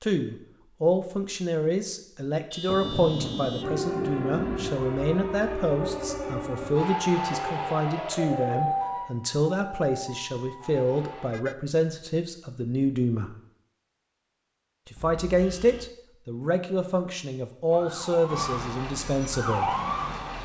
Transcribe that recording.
2. All functionaries elected or appointed by the present Duma shall remain at their posts and fulfill the duties confided to them until their places shall be filled by representatives of the new Duma. To fight against it, the regular functioning of all services is indispensable.